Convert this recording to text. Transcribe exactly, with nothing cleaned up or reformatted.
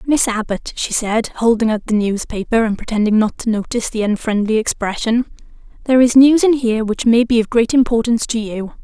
"Miss Abbott," she said, holding out the newspaper and pretending not to notice the unfriendly expression. "There is news in here which may be of great importance to you."